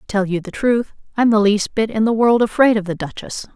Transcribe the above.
Tell you the truth, I'm the least bit in the world afraid of the Duchess.